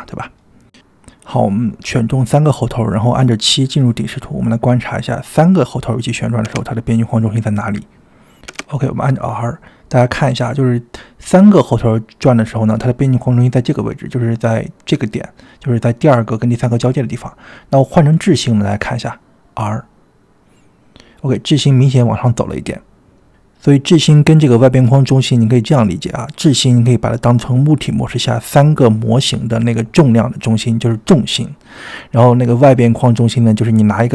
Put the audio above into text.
对吧？好，我们选中3个后头，然后按着7进入底视图，我们来观察一下3个后头一起旋转的时候，它的边际框中心在哪里 ？OK， 我们按着 R， 大家看一下，就是3个后头转的时候呢，它的边际框中心在这个位置，就是在这个点，就是在第2个跟第3个交界的地方。那我换成质性，我们来看一下 R。OK， 质性明显往上走了一点。所以质心跟这个外边框中心，你可以这样理解啊，质心你可以把它当成物体模式下3个模型的那个重量的中心，就是重心。然后那个外边框中心呢，就是你拿一个